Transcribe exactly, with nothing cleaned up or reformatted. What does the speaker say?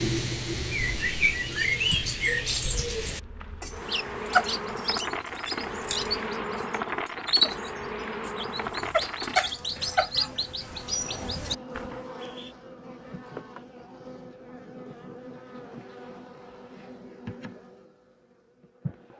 (no speech)